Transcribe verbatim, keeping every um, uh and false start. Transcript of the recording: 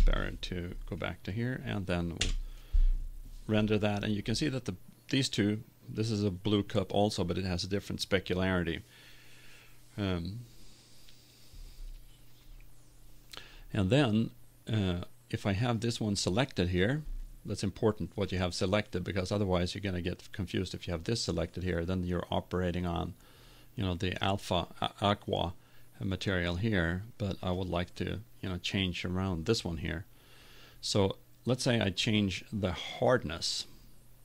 better to go back to here, and then we'll render that, and you can see that the these two, this is a blue cup also, but it has a different specularity. Um, and then uh, if I have this one selected here, that's important what you have selected, because otherwise you're going to get confused. If you have this selected here, then you're operating on, you know, the alpha aqua material here, but I would like to, you know, change around this one here. So let's say I change the hardness.